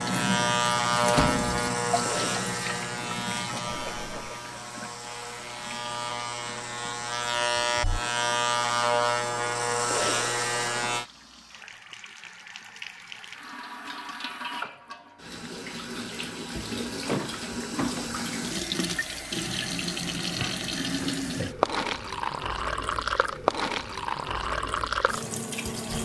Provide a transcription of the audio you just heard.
(no speech)